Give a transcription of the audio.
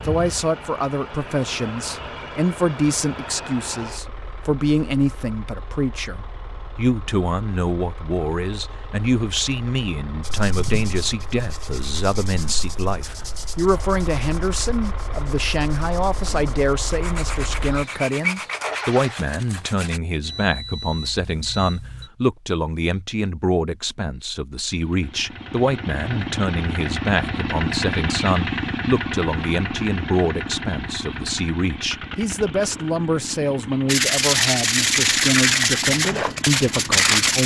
So I sought for other professions, and for decent excuses, for being anything but a preacher. You, Tuan, know what war is, and you have seen me in time of danger seek death as other men seek life. You're referring to Henderson of the Shanghai office, I dare say, Mr. Skinner cut in? The white man, turning his back upon the setting sun, looked along the empty and broad expanse of the sea reach. The white man, turning his back upon the setting sun, looked along the empty and broad expanse of the sea reach. He's the best lumber salesman we've ever had, Mr. Skinner defended. Difficulties